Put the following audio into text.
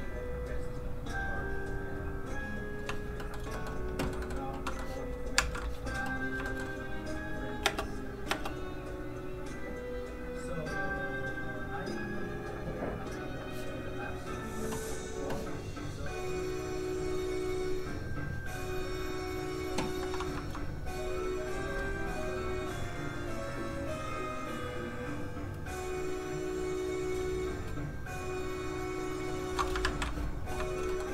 (no speech)